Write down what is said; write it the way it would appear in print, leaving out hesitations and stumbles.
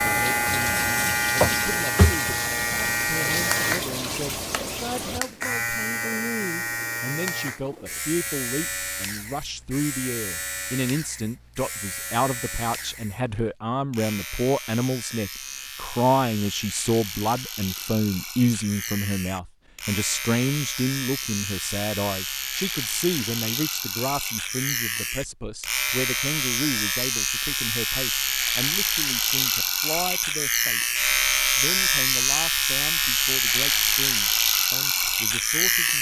And then she felt the fearful leap and rushed through the air. In an instant, Dot was out of the pouch and had her arm round the poor animal's neck, crying as she saw blood and foam oozing from her mouth, and a strange dim look in her sad eyes. She could see when they reached the grassy fringe of the precipice where the kangaroo was able to quicken her pace and literally seemed to fly to their fate. Then came the last bound before the great stream. Was a sort of